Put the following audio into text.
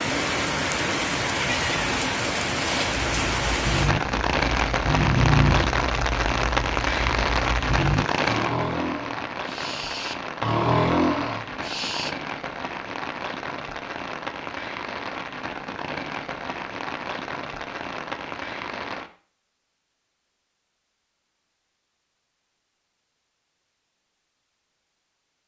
(no speech)